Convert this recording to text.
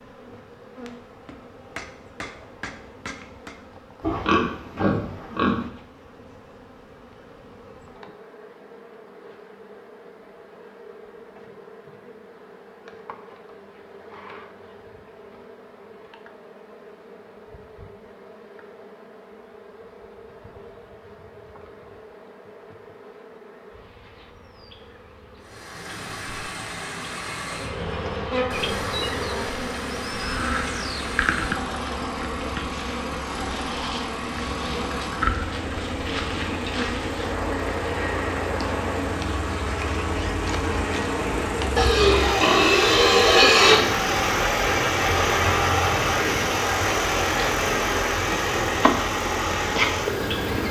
(no speech)